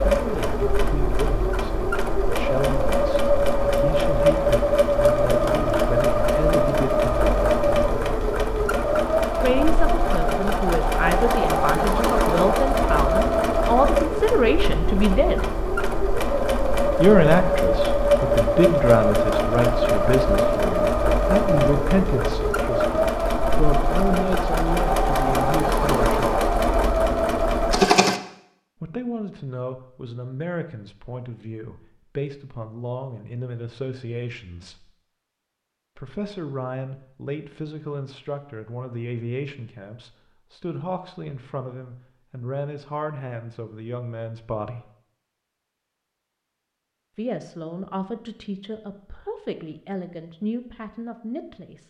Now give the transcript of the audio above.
Praise of a person who has either the advantages of wealth and power, or the consideration to be dead. You're an actress, but the big dramatist writes your business for you. That and repentance, well, all nights are left to be a youth commercial. What they wanted to know was an American's point of view, based upon long and intimate associations. Professor Ryan, late physical instructor at one of the aviation camps, stood Hawksley in front of him and ran his hard hands over the young man's body. V.S. Sloane offered to teach her a perfectly elegant new pattern of knit lace